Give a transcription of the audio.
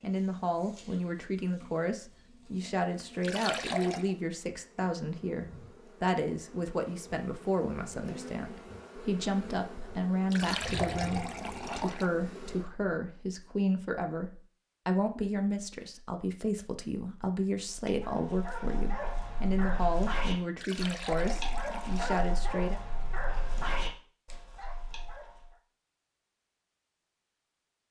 And in the hall, when you were treating the chorus, you shouted straight out that you would leave your 6,000 here. That is, with what you spent before, we must understand. He jumped up and ran back to the room. To her, his queen forever. I won't be your mistress. I'll be faithful to you. I'll be your slave. I'll work for you. And in the hall, when you were treating the chorus, you shouted straight out.